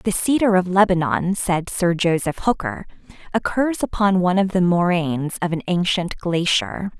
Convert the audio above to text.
The cedar of Lebanon, said Sir Joseph Hooker, occurs upon one of the moraines of an ancient glacier.